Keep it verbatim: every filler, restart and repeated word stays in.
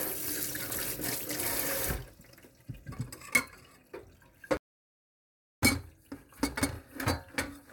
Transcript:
(no speech)